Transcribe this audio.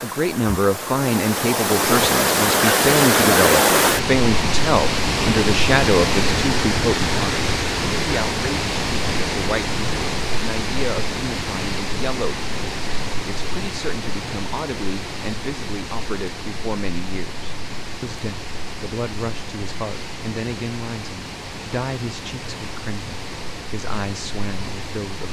A great number of fine and capable persons must be failing to develop, failing to tell, under the shadow of this too prepotent line, with the outrageous treatment of the white people, an idea of unifying the yellow people. It's pretty certain to become audibly and visibly operative before many years. Was dead. The blood rushed to his heart, and then again rising, dyed his cheeks with crimson. His eyes swam and filled of